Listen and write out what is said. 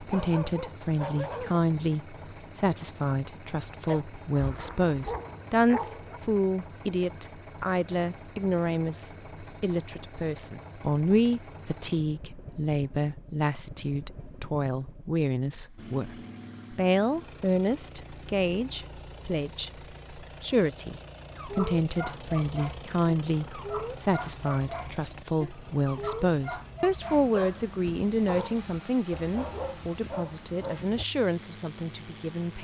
contented, friendly, kindly, satisfied, trustful, well-disposed. Dunce, fool, idiot, idler, ignoramus, illiterate person. Ennui, fatigue, labor, lassitude, toil, weariness, work. Bail, earnest, gauge, pledge. Surety, contented, friendly, kindly, satisfied, trustful, well-disposed. The first 4 words agree in denoting something given or deposited as an assurance of something to be given,